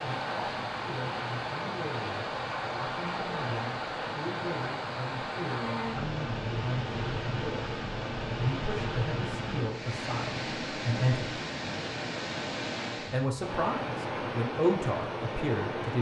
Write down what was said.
And was surprised when Otar appeared to